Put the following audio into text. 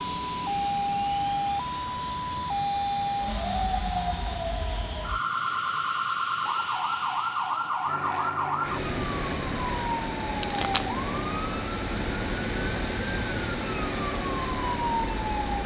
(no speech)